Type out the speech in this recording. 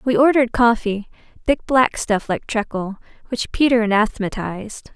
We ordered coffee, thick black stuff like treacle, which Peter anathematized.